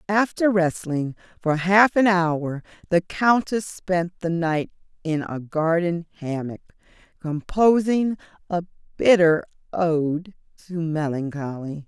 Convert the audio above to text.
After wrestling for half an hour, the Countess spent the night in a garden hammock, composing a bitter ode to melancholy.